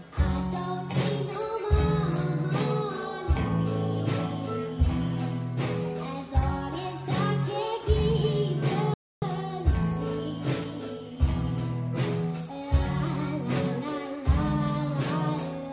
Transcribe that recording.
(no speech)